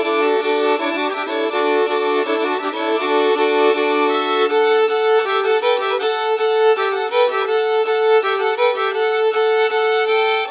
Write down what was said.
(no speech)